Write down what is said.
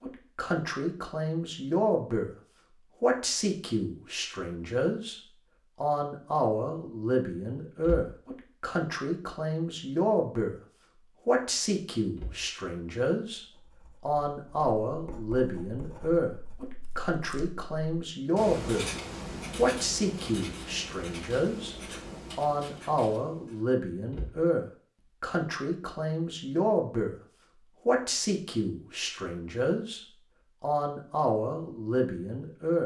What country claims your birth? What seek you, strangers, on our Libyan earth? What country claims your birth? What seek you, strangers, on our Libyan earth? What country claims your birth? What seek you, strangers, on our Libyan earth? Country claims your birth. What seek you, strangers, on our Libyan earth?